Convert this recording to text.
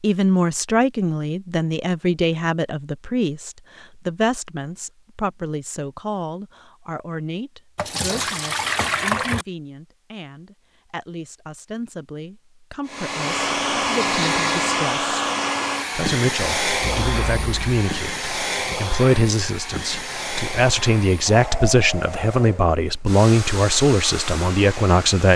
Even more strikingly than the everyday habit of the priest, the vestments, properly so called, are ornate, grotesque, inconvenient, and, at least ostensibly, comfortless to the point of distress. Professor Mitchell, giving the vet was communicated, employed his assistants to ascertain the exact position of heavenly bodies belonging to our solar system on the equinox of that